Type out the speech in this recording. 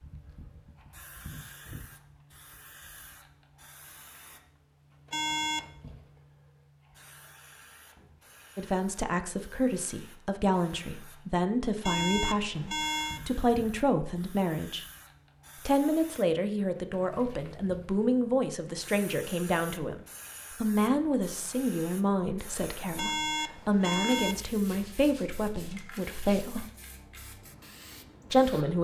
Advance to acts of courtesy, of gallantry, then to fiery passion, to plighting troth and marriage. 10 minutes later he heard the door opened, and the booming voice of the stranger came down to him. "A man with a singular mind," said Kara. "A man against whom my favorite weapon would fail." Gentlemen who